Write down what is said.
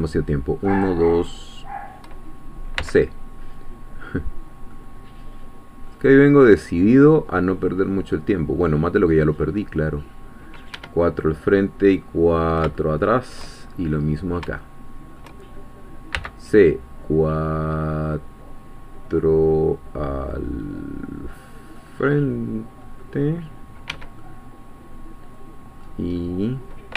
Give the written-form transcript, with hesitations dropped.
demasiado tiempo. 1, 2, C. Que hoy vengo decidido a no perder mucho el tiempo. Bueno, más de lo que ya lo perdí, claro. 4 al frente y 4 atrás. Y lo mismo acá. C, 4 al frente. Y